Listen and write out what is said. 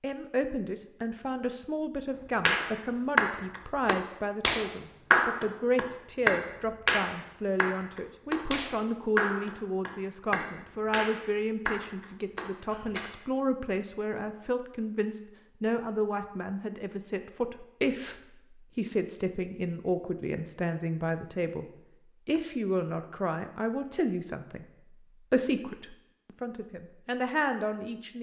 Em opened it and found a small bit of gum, a commodity prized by the children, but the great tears dropped down slowly onto it. We pushed on accordingly towards the escarpment, for I was very impatient to get to the top and explore a place where I felt convinced no other white man had ever set foot. "If," he said, stepping in awkwardly and standing by the table, "if you will not cry, I will tell you something, a secret," in front of him, and a hand on each knee.